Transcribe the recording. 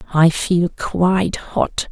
I feel quite hot.